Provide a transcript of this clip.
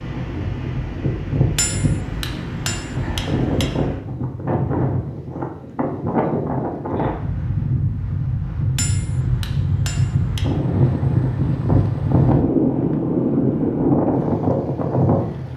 (no speech)